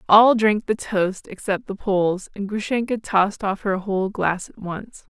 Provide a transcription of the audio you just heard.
All drank the toast except the Poles, and Grushenka tossed off her whole glass at once.